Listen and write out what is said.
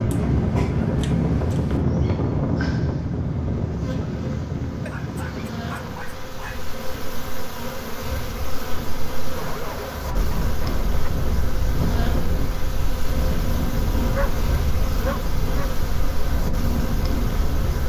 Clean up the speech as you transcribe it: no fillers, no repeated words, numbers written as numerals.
(no speech)